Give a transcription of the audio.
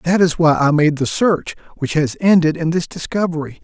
That is why I made the search, which has ended in this discovery.